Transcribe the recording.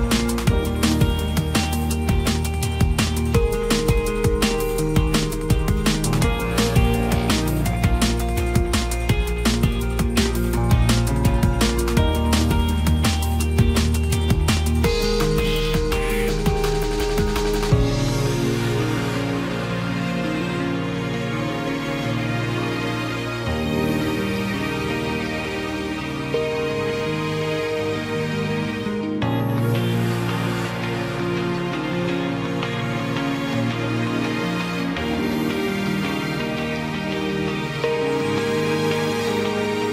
(no speech)